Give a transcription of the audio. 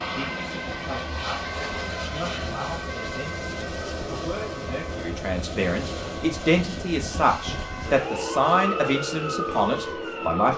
Mercury transparent, its density is such that the sign of incidence upon it, by my